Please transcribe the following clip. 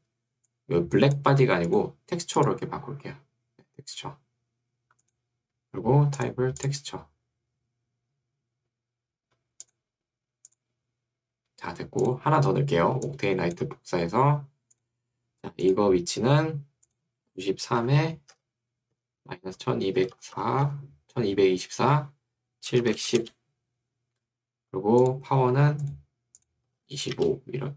블랙 바디가 아니고 텍스처로 이렇게 바꿀게요. 텍스처. 그리고 타입을 텍스처. 자, 됐고 하나 더 넣을게요. 옥테인 라이트 복사해서 자, 이거 위치는 93에 마이너스 1204, 1224, 710 그리고 파워는 25 이런